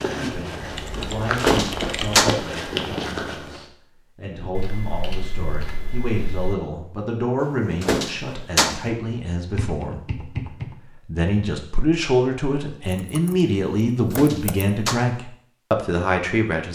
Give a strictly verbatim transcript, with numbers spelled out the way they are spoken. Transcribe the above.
The blind priest came over to John and told him all the story. He waited a little, but the door remained shut as tightly as before. Then he just put his shoulder to it, and immediately the wood began to crack. Up through the high tree branches